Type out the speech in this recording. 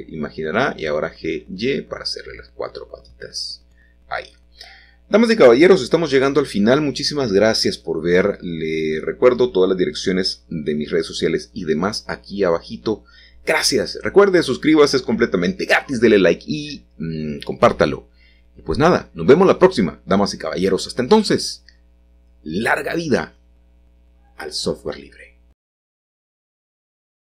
imaginará, y ahora GY para hacerle las 4 patitas ahí. Damas y caballeros, estamos llegando al final. Muchísimas gracias por ver. Le recuerdo todas las direcciones de mis redes sociales y demás aquí abajito. Gracias. Recuerde, suscríbase, es completamente gratis, dele like y compártalo. Y pues nada, nos vemos la próxima, damas y caballeros. Hasta entonces, larga vida al software libre.